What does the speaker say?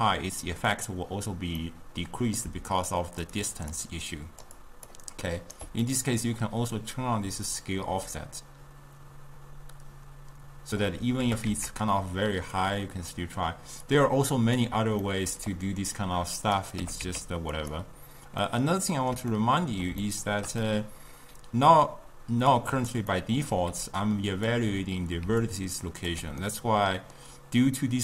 high, its effect will also be decreased because of the distance issue. Okay, in this case, you can also turn on this scale offset, so that even if it's kind of very high, you can still try. There are also many other ways to do this kind of stuff. It's just whatever. Another thing I want to remind you is that now currently by default, I'm evaluating the vertices location. That's why, due to this